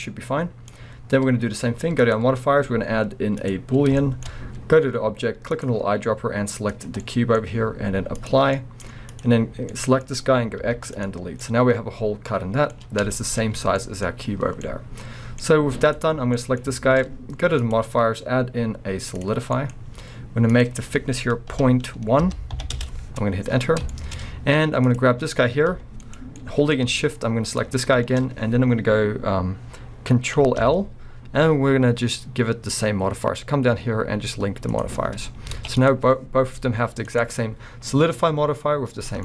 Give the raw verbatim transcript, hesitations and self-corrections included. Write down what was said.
should be fine. Then we're going to do the same thing, go to our modifiers, we're going to add in a boolean, go to the object, click on the little eyedropper and select the cube over here and then apply. And then select this guy and go X and delete. So now we have a hole cut in that. That is the same size as our cube over there. So with that done, I'm going to select this guy, go to the modifiers, add in a solidify. I'm going to make the thickness here zero point one. I'm going to hit enter. And I'm going to grab this guy here, holding in shift, I'm going to select this guy again, and then I'm going to go um, control L, and we're going to just give it the same modifier. So come down here and just link the modifiers. So now bo both of them have the exact same solidify modifier with the same